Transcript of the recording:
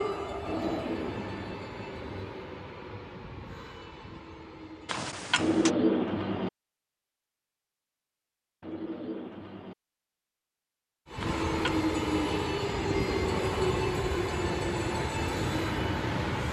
(no speech)